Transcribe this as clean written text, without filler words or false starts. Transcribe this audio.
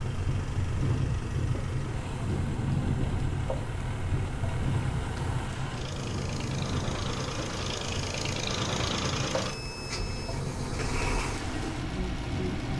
(no speech)